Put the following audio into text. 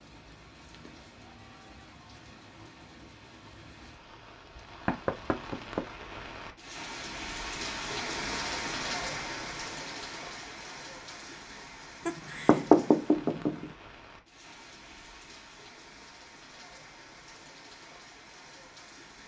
(no speech)